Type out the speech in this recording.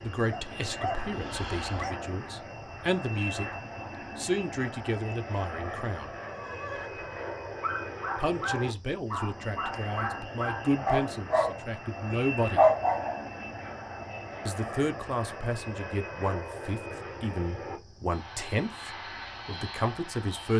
The grotesque appearance of these individuals and the music soon drew together an admiring crowd. Punch and his bells would attract crowds, but my good pencils attracted nobody. Does the third-class passenger get 1/5, even 1/10 of the comforts of his first